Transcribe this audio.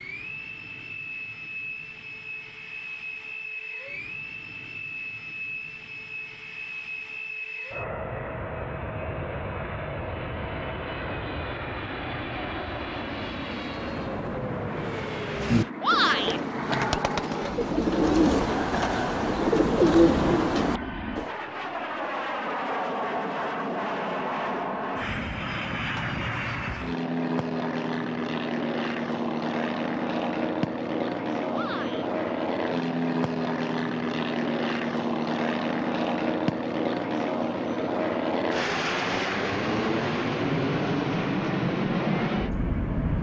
(no speech)